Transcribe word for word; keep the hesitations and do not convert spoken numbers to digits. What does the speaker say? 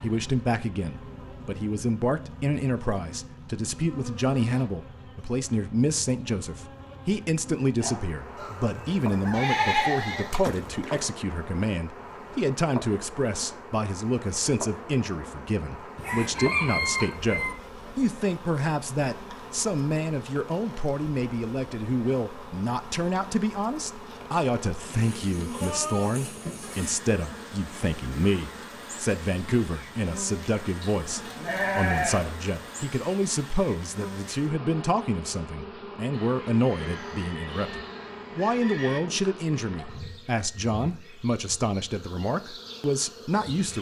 He wished him back again, but he was embarked in an enterprise to dispute with Johnny Hannibal, a place near Miss Saint Joseph. He instantly disappeared, but even in the moment before he departed to execute her command, he had time to express by his look a sense of injury forgiven, which did not escape Joe. You think perhaps that some man of your own party may be elected who will not turn out to be honest? I ought to thank you, Miss Thorne, instead of you thanking me, said Vancouver in a seductive voice on the inside of Joe. He could only suppose that the two had been talking of something and were annoyed at being interrupted. Why in the world should it injure me? Asked John, much astonished at the remark. He was not used to